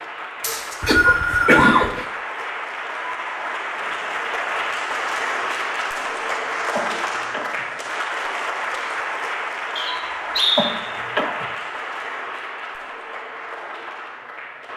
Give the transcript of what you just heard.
(no speech)